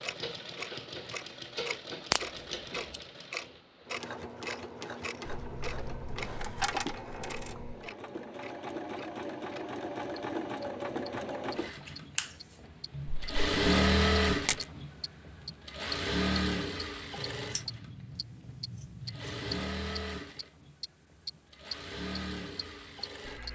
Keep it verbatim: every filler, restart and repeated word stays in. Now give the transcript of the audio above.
(no speech)